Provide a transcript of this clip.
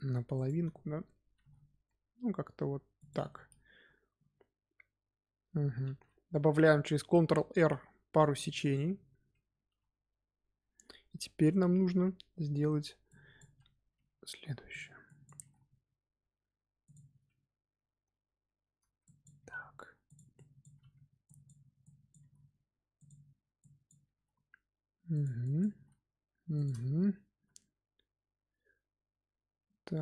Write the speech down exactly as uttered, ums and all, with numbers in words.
на половинку, да? Ну, как-то вот так. Угу. Добавляем через контрол-эр пару сечений. И теперь нам нужно сделать следующее. Так. Угу. Угу.